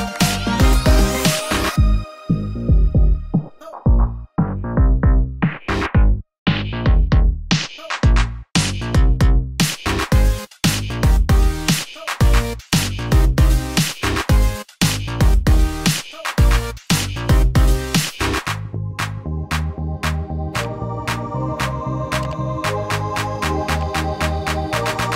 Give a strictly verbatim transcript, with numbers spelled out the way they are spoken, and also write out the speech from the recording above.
(no speech)